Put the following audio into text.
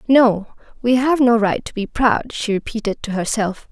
No, we have no right to be proud, she repeated to herself.